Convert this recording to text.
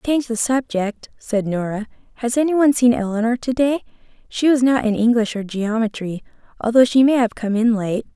"Change the subject," said Nora. "Has anyone seen Eleanor today? She was not in English or geometry, although she may have come in late."